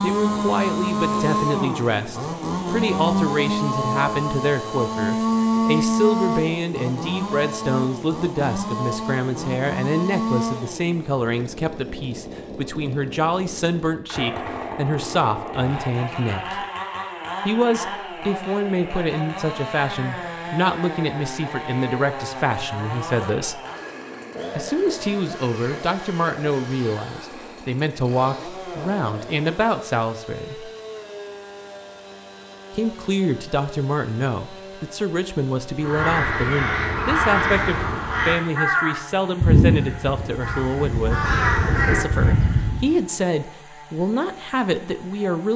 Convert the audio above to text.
They were quietly but definitely dressed. Pretty alterations had happened to their coiffure. A silver band and deep red stones lit the dusk of Miss Gramont's hair, and a necklace of the same colorings kept the peace between her jolly sunburnt cheek and her soft untanned neck. He was, if one may put it in such a fashion, not looking at Miss Seyffert in the directest fashion when he said this. As soon as tea was over, Dr. Martineau realized they meant to walk round and about Salisbury. It came clear to Dr. Martineau that Sir Richmond was to be let off the window. This aspect of family history seldom presented itself to Ursula Winwood. Christopher, he had said, "We'll not have it that we are really